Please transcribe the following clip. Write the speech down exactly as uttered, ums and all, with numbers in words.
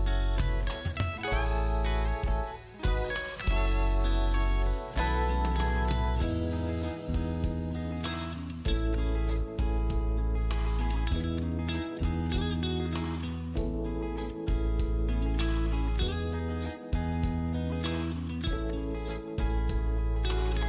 (no speech)